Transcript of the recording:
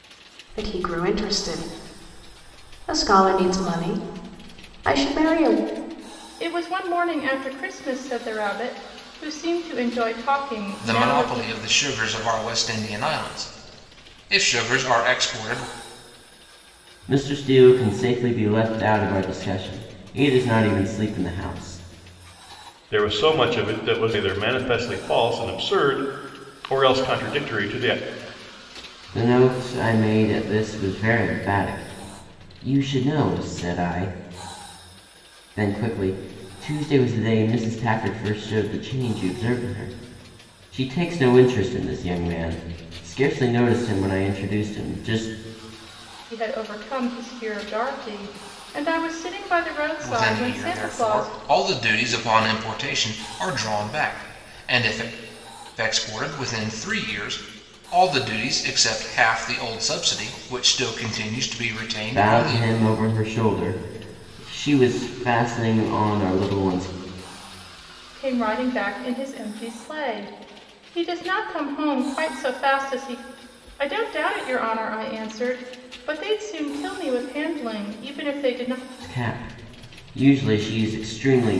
But he grew interested. A scholar needs money. I should marry her. It was one morning after Christmas, said the rabbit, who seemed to enjoy talking. The monopoly of the sugars of our West Indian islands. If sugars are exported... Mr. Steele can safely be left out of our discussion. He does not even sleep in the house. There was so much of it that was either manifestly false and absurd, or else contradictory to the... The note I made at this was very emphatic. You should know, said I. Then quickly, Tuesday was the day Mrs. Packard first showed the change you observed in her. She takes no interest in this young man. Scarcely noticed him when I introduced him, just... He had overcome his fear of Dorothy, and I was sitting by the roadside when Santa Claus... all the duties upon importation are drawn back, and if exported within 3 years, all the duties except half the old subsidy, which still continues to be retained... Bowed him over her shoulder. She was fastening on our little ones. Came riding back in his empty sleigh. He does not come home quite so fast as he... I don't doubt it, Your Honor, I answered, but they'd soon kill me with handling, even if they did not... Cap. Usually she is extremely...